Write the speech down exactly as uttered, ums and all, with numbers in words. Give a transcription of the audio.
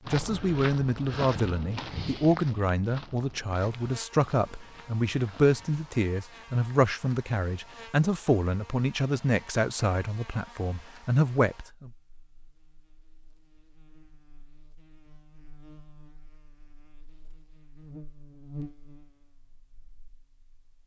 Just as we were in the middle of our villainy, the organ-grinder or the child would have struck up, and we should have burst into tears, and have rushed from the carriage, and have fallen upon each other's necks outside on the platform, and have wept.